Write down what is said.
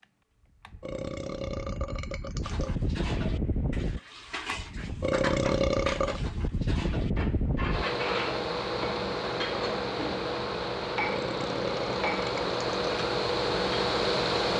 (no speech)